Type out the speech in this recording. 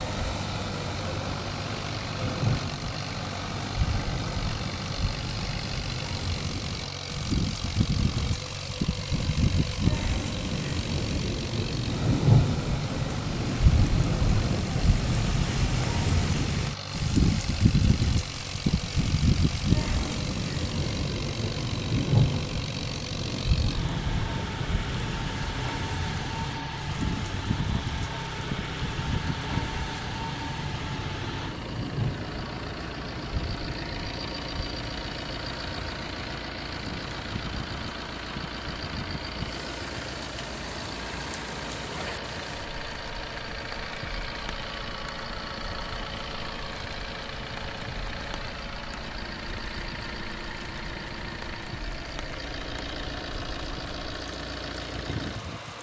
(no speech)